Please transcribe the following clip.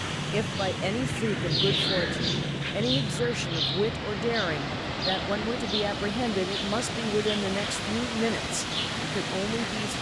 If by any freak of good fortune, any exertion of wit or daring, that one were to be apprehended, it must be within the next few minutes. It could only be